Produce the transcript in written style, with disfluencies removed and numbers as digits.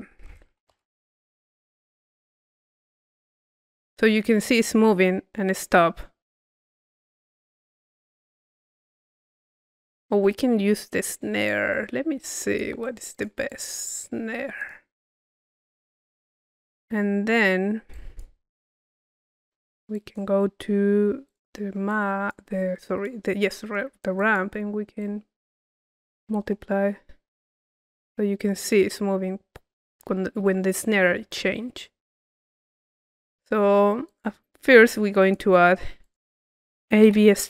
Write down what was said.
So you can see it's moving and stop. Or we can use the snare. Let me see what is the best snare. And then we can go to the ramp, and we can multiply. So you can see it's moving when the snare change. So first we're going to add ABS